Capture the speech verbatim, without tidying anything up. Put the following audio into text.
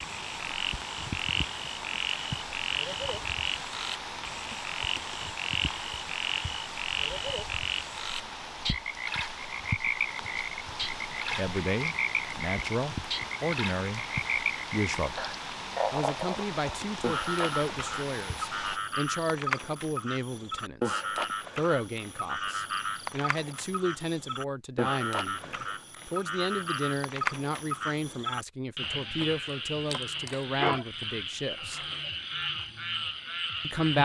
Everyday, natural, ordinary, usual. Was accompanied by two torpedo boat destroyers, in charge of a couple of naval lieutenants, thorough gamecocks, and I had the two lieutenants aboard to dine one evening. Towards the end of the dinner, they could not refrain from asking if the torpedo flotilla was to go round with the big ships. Come back.